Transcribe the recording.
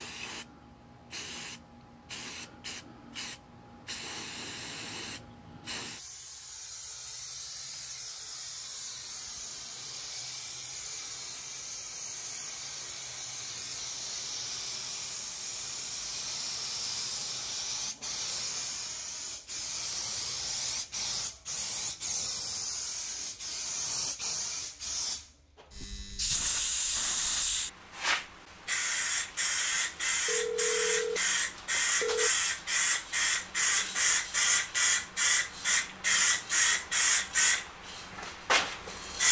(no speech)